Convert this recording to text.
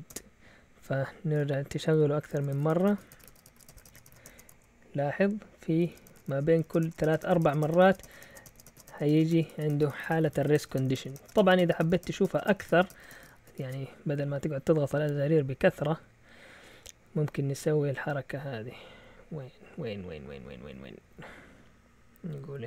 فنرجع تشغله أكثر من مرة. لاحظ في ما بين كل 3-4 مرات هيجي عنده حالة الريست كونديشن. طبعا إذا حبيت تشوفها أكثر، يعني بدل ما تقعد تضغط على الزرير بكثرة، ممكن نسوي الحركة هذه. وين نقول